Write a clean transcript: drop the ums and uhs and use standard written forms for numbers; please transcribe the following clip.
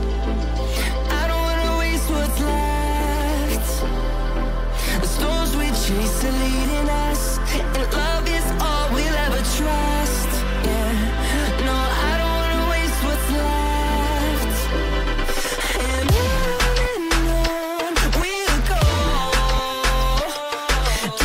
I don't wanna waste what's left. The storms we chase are leading us, and love is all we'll ever trust. Yeah, no, I don't wanna waste what's left. And on we'll go.